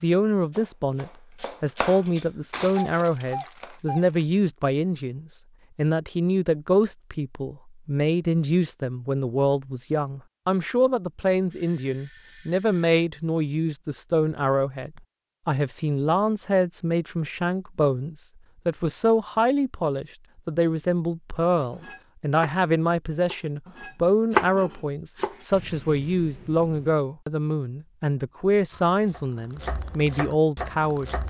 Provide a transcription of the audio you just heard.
The owner of this bonnet has told me that the stone arrowhead was never used by Indians, and that he knew that ghost people made and used them when the world was young. I'm sure that the Plains Indian never made nor used the stone arrowhead. I have seen lance heads made from shank bones that were so highly polished that they resembled pearl, and I have in my possession bone arrow points such as were used long ago by the moon, and the queer signs on them made the old coward